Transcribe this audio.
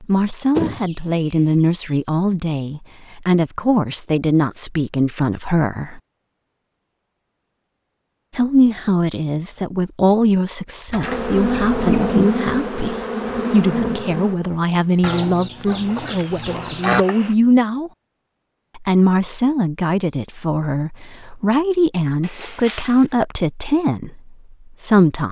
Marcella had played in the nursery all day, and of course they did not speak in front of her. Tell me how it is that with all your success you haven't been happy. You do not care whether I have any love for you or whether I loathe you now? And Marcella guided it for her. Raggedy Ann could count up to 10 sometimes.